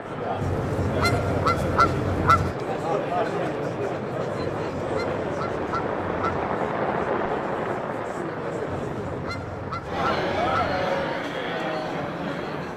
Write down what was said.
(no speech)